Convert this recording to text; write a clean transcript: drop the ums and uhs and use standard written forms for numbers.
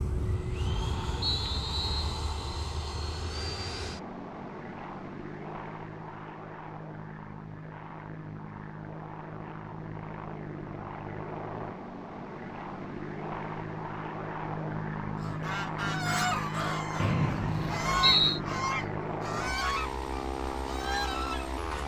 (no speech)